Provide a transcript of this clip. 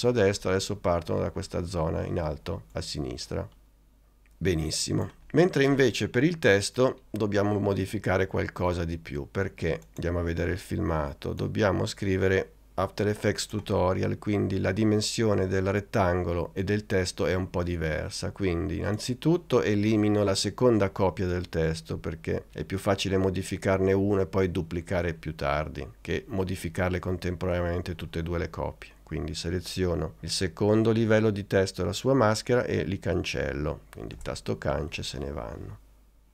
a destra, adesso partono da questa zona in alto a sinistra. Benissimo. Mentre invece per il testo dobbiamo modificare qualcosa di più, perché andiamo a vedere il filmato, dobbiamo scrivere After Effects Tutorial, quindi la dimensione del rettangolo e del testo è un po' diversa, quindi innanzitutto elimino la seconda copia del testo perché è più facile modificarne uno e poi duplicare più tardi che modificarle contemporaneamente tutte e due le copie. Quindi seleziono il secondo livello di testo e la sua maschera e li cancello, quindi tasto cance, se ne vanno.